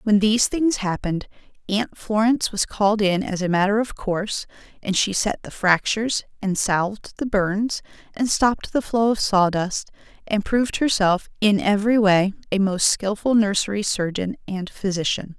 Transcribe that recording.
When these things happened, Aunt Florence was called in as a matter of course, and she set the fractures and salved the burns and stopped the flow of sawdust and proved herself in every way a most skillful nursery surgeon and physician.